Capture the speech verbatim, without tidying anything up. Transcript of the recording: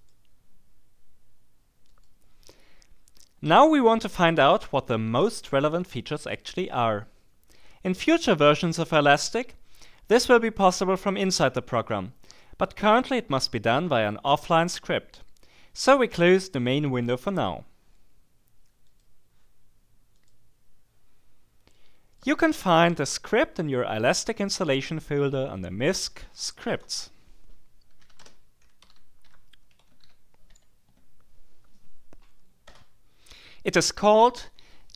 Now we want to find out what the most relevant features actually are. In future versions of Elastic, this will be possible from inside the program, but currently it must be done via an offline script. So we close the main window for now. You can find the script in your Elastic installation folder under MISC Scripts. It is called